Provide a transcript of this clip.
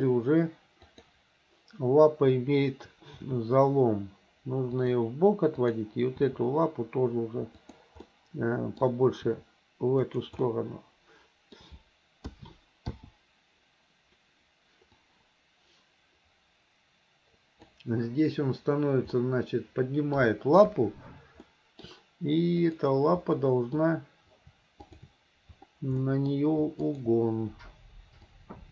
Уже лапа имеет залом. Нужно ее в бок отводить. И вот эту лапу тоже уже побольше в эту сторону. Здесь он становится, значит, поднимает лапу. И эта лапа должна на нее угон.